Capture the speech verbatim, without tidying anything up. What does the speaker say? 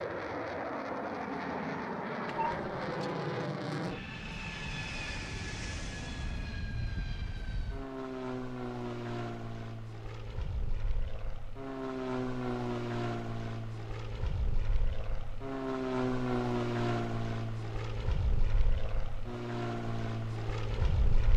(no speech)